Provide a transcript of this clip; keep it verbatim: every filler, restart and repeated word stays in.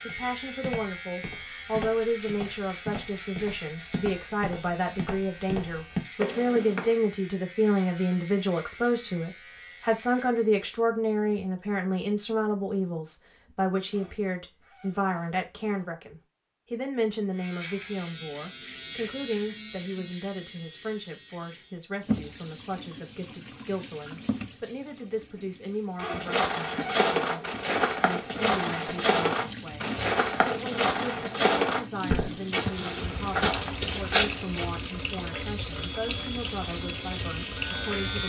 His passion for the wonderful, although it is the nature of such dispositions to be excited by that degree of danger which merely gives dignity to the feeling of the individual exposed to it, had sunk under the extraordinary and apparently insurmountable evils by which he appeared environed at Cairnvreckan. He then mentioned the name of Vickion Vore, concluding that he was indebted to his friendship for his rescue from the clutches of gifted Gilfillan, but neither did this produce any mark of recognition and extending that he felt this way. It was with the chief's desire of vindicating impossible, for those from want and foreign oppression, those whom her brother was by birth, according to the